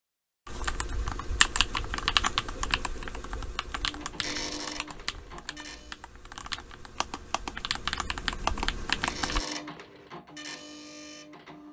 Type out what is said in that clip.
(no speech)